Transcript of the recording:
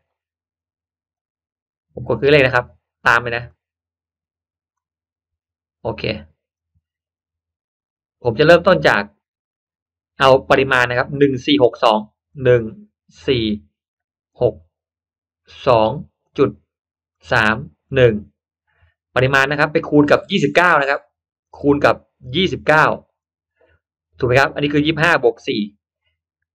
ผมกดคือเลขนะครับตามไปนะโอเคผมจะเริ่มต้นจากเอาปริมาณนะครับ1462.31 ปริมาณนะครับไปคูณกับ29นะครับคูณกับ29ถูกไหมครับอันนี้คือ25 บวก 4